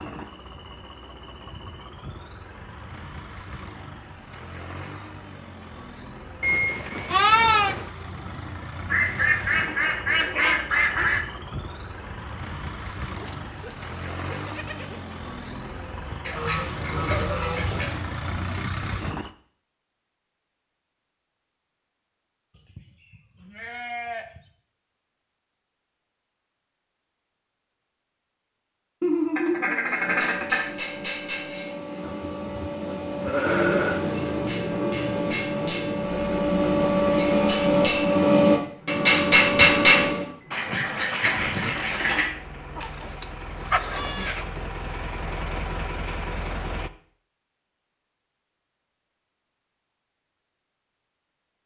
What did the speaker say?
(no speech)